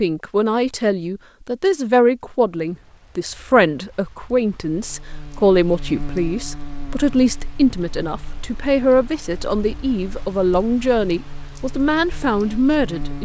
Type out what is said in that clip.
think when I tell you that this very Quadling, this friend, acquaintance, call him what you please, but at least intimate enough to pay her a visit on the eve of a long journey, was the man found murdered